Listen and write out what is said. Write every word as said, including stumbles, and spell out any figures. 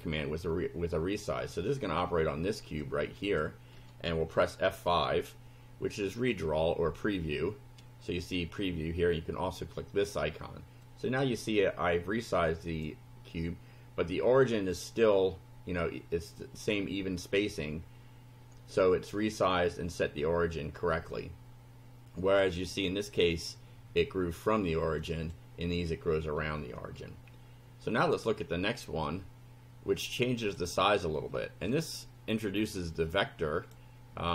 command with a, re with a resize. So this is going to operate on this cube right here, and we'll press F five, which is redraw or preview. So you see preview here. You can also click this icon. So now you see it, I've resized the cube, but the origin is still, you know, it's the same even spacing. So it's resized and set the origin correctly. Whereas you see in this case, it grew from the origin. In these, it grows around the origin. So now let's look at the next one, which changes the size a little bit. And this introduces the vector